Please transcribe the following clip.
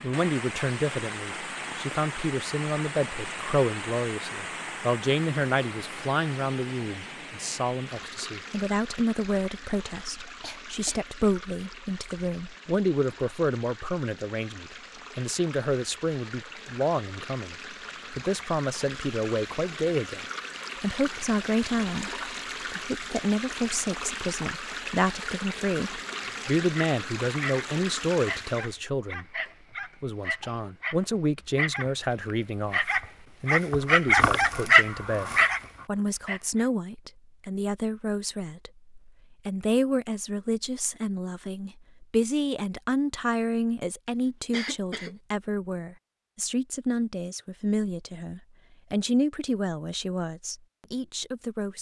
When Wendy returned diffidently, she found Peter sitting on the bedpost crowing gloriously, while Jane in her nightie was flying round the room in solemn ecstasy. And without another word of protest, she stepped boldly into the room. Wendy would have preferred a more permanent arrangement, and it seemed to her that spring would be long in coming. But this promise sent Peter away quite gay again. And hope is our great ally, a hope that never forsakes a prisoner, that of getting free. Bearded man who doesn't know any story to tell his children was once John. Once a week, Jane's nurse had her evening off, and then it was Wendy's part to put Jane to bed. One was called Snow White, and the other Rose Red, and they were as religious and loving, busy and untiring as any two children ever were. The streets of Nantes were familiar to her, and she knew pretty well where she was. Each of the Rose